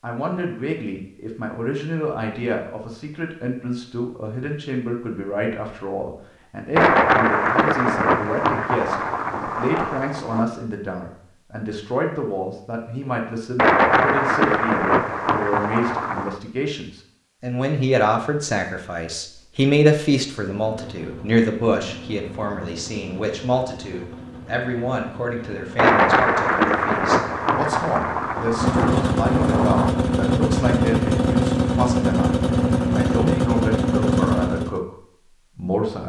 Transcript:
I wondered vaguely if my original idea of a secret entrance to a hidden chamber could be right after all, and if, under the guise of a poetic guest, laid pranks on us in the dark, and destroyed the walls that he might listen to hidden safety or amazed investigations. And when he had offered sacrifice, he made a feast for the multitude near the bush he had formerly seen, which multitude, every one according to their families, partook of the feast. What's more, there's something lying on the ground that looks like they've been used to fasten them up. I don't know where to look for another cook. More